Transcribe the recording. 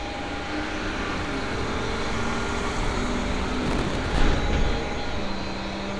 (no speech)